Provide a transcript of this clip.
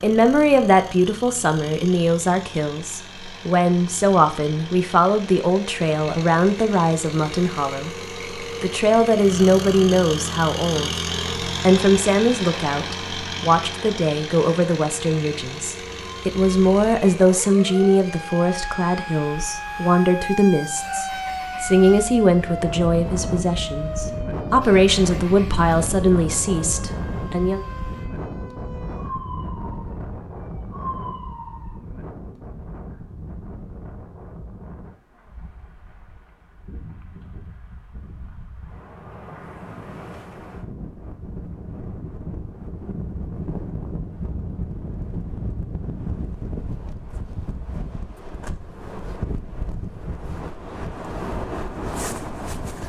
In memory of that beautiful summer in the Ozark Hills, when, so often, we followed the old trail around the rise of Mutton Hollow, the trail that is nobody knows how old, and from Sammy's lookout, watched the day go over the western ridges. It was more as though some genie of the forest-clad hills wandered through the mists, singing as he went with the joy of his possessions. Operations at the woodpile suddenly ceased, and young